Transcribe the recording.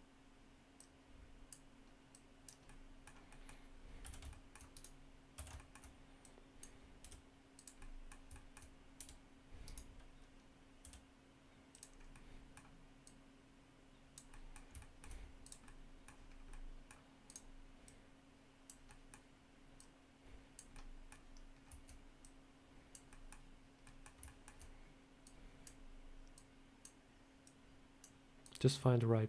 Just find the right